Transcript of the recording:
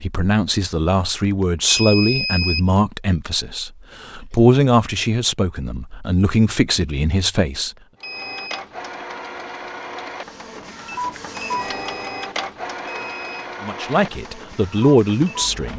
He pronounces the last 3 words slowly and with marked emphasis, pausing after she has spoken them and looking fixedly in his face. Much like it, the Lord Lutestring